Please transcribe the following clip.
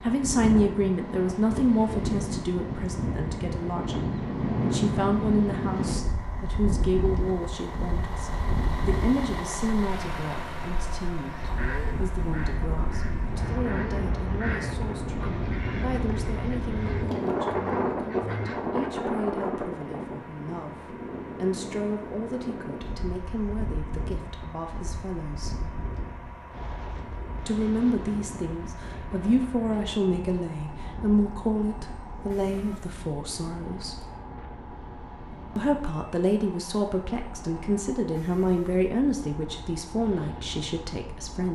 Having signed the agreement, there was nothing more for Tess to do at present than to get a lodging, and she found one in the house at whose gable wall she had warmed herself. The image of a cinematograph entertainment was the one to grasp. To the way I died, and one is soul-stricken. Neither is there anything in the world which can bring comfort. Each prayed out privily for her love, and strove all that he could to make him worthy of the gift above his fellows. To remember these things, of you four I shall make a lay, and will call it the Lay of the Four Sorrows. For her part, the lady was sore perplexed, and considered in her mind very earnestly which of these 4 knights she should take as friend.